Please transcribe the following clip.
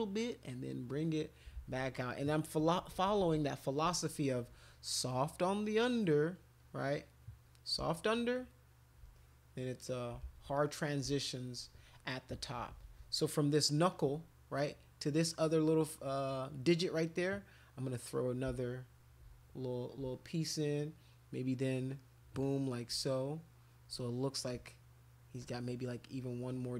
bit and then bring it back out. And I'm following that philosophy of soft on the under, right? Soft under, then it's hard transitions at the top. So from this knuckle, right, to this other little digit right there, I'm going to throw another little piece in, maybe then boom, like so. So it looks like he's got maybe like even one more